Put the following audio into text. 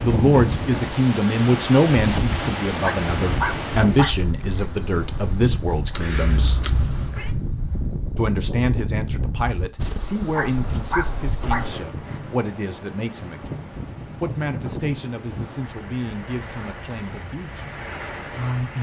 The Lord's is a kingdom in which no man seeks to be above another. Ambition is of the dirt of this world's kingdoms. To understand his answer to Pilate, see wherein consists his kingship, what it is that makes him a king. What manifestation of his essential being gives him a claim to be king?